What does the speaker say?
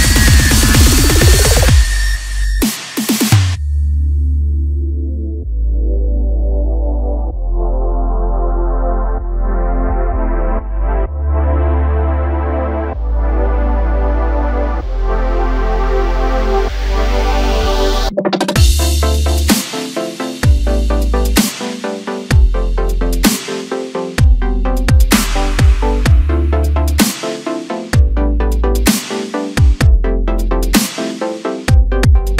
(no speech)